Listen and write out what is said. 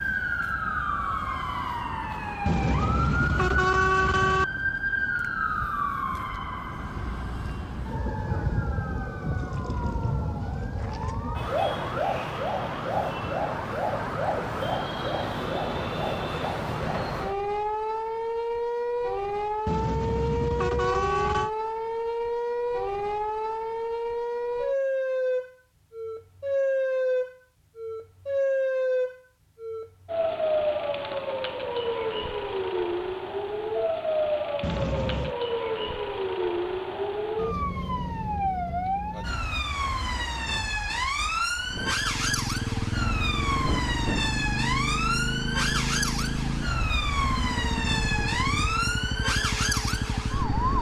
(no speech)